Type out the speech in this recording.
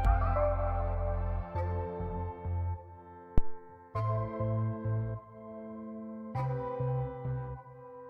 (no speech)